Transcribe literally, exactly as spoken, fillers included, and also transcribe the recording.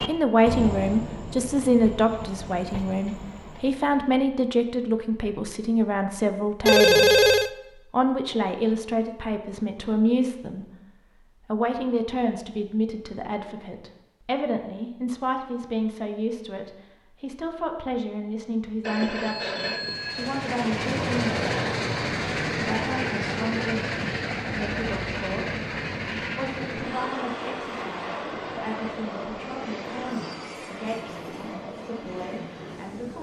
In the waiting room, just as in the doctor's waiting room, he found many dejected-looking people sitting around several tables, on which lay illustrated papers meant to amuse them, awaiting their turns to be admitted to the advocate. Evidently, in spite of his being so used to it, he still felt pleasure in listening to his own production. He wanted only two things to that one was strong drink, and the good of court, was the provision of exercise for everything that he tried to the family, the gatekeeper, the boy, and the